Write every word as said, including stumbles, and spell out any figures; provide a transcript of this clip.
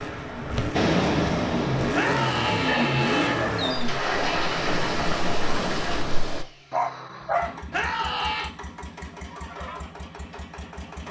(no speech)